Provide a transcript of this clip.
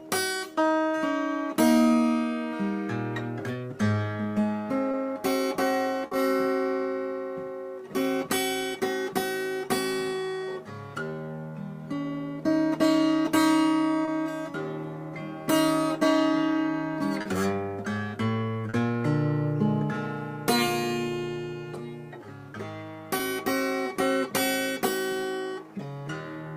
(no speech)